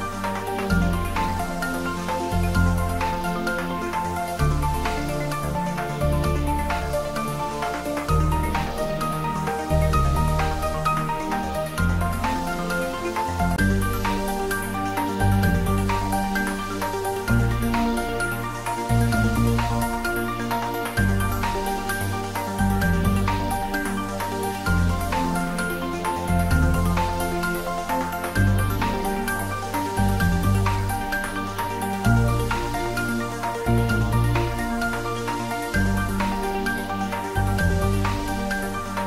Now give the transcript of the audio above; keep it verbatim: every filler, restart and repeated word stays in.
(no speech)